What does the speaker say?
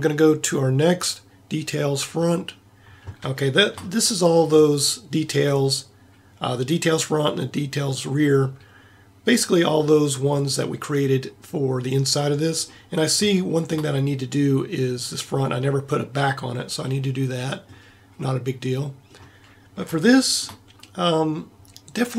We're going to go to our next details front. Okay, this is all those details, the details front and the details rear. Basically all those ones that we created for the inside of this. And I see one thing that I need to do is this front. I never put a back on it, so I need to do that. Not a big deal. But for this, definitely